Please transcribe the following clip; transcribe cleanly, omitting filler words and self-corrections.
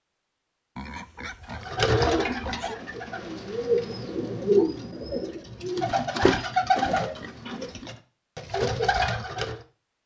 (no speech)